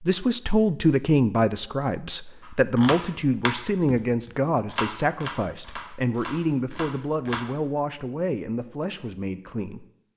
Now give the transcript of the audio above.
This was told to the king by the scribes, that the multitude were sinning against God as they sacrificed, and were eating before the blood was well washed away and the flesh was made clean.